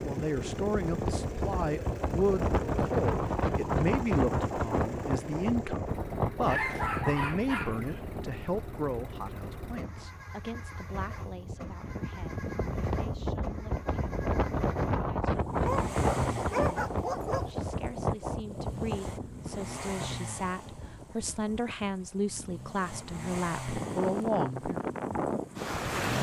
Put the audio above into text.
while they are storing up a supply of wood or coal, it may be looked upon as the income, but they may burn it to help grow hothouse plants. Against the black lace about her head, her face shone like a candle. She scarcely seemed to breathe, so still she sat, her slender hands loosely clasped in her lap for a long period.